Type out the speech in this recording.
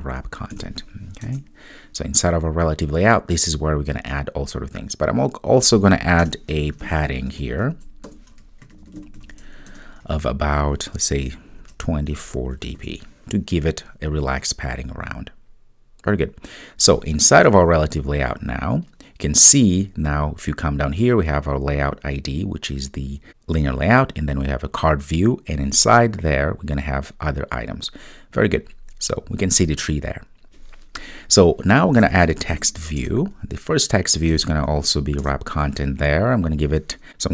wrap content. Okay, so inside of a relative layout, this is where we're going to add all sort of things. But I'm also going to add a padding here of about, let's say, 24 dp to give it a relaxed padding around. Very good. So inside of our relative layout now, you can see now if you come down here, we have our layout ID, which is the linear layout, and then we have a card view, and inside there we're going to have other items. Very good. So we can see the tree there. So now we're going to add a text view. The first text view is going to also be wrap content there. I'm going to give it some